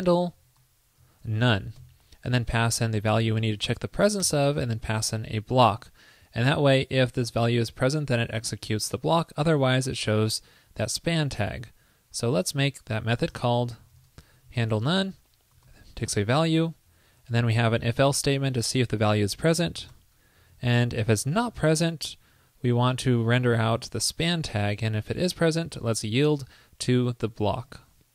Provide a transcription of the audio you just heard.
handle, none, and then pass in the value we need to check the presence of, and then pass in a block. And that way, if this value is present, then it executes the block. Otherwise, it shows that span tag. So let's make that method called handle none, takes a value, and then we have an if-else statement to see if the value is present. And if it's not present, we want to render out the span tag, and if it is present, let's yield to the block.